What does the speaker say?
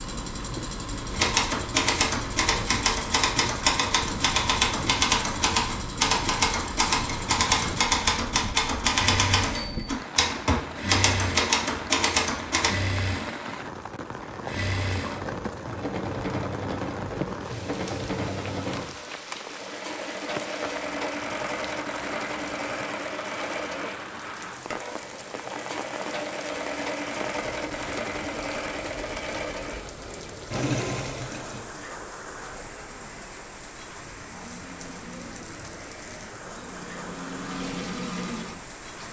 (no speech)